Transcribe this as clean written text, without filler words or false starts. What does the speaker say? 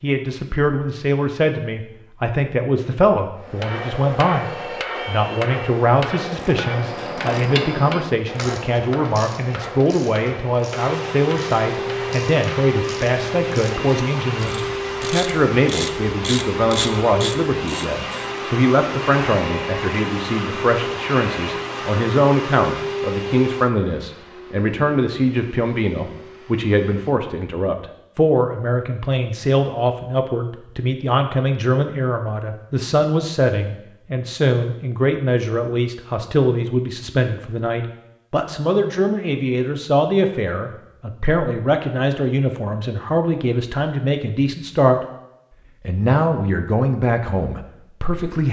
He had disappeared when the sailor said to me, "I think that was the fellow, the one who just went by." Not wanting to arouse his suspicions, I ended the conversation with a casual remark and then strolled away until I was out of the sailor's sight, and then hurried as fast as I could toward the engine room. The capture of Naples gave the Duke of Valentinois his liberty again, so he left the French army after he had received the fresh assurances on his own account of the king's friendliness, and returned to the siege of Piombino, which he had been forced to interrupt. 4 American planes sailed off and upward to meet the oncoming German air armada. The sun was setting, and soon, in great measure at least, hostilities would be suspended for the night. But some other German aviators saw the affair, apparently recognized our uniforms, and hardly gave us time to make a decent start. "And now we are going back home, perfectly